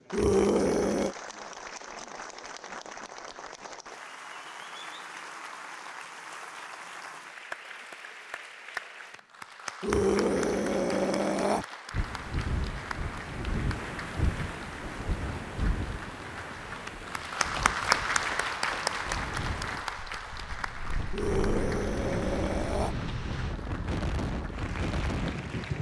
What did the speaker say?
(no speech)